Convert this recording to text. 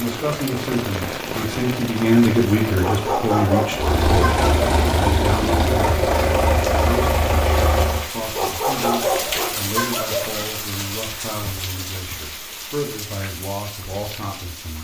Discussing the symptoms, he seemed to begin to get weaker just before he reached down the floor. And later by falls and rough travel over the glacier, furthered by his loss of all confidence in